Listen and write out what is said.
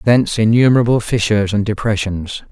thence innumerable fissures and depressions.